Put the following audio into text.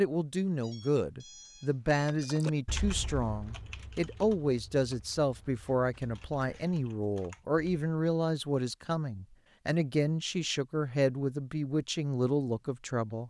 It will do no good. The bad is in me too strong. It always does itself before I can apply any rule or even realize what is coming. And again she shook her head with a bewitching little look of trouble.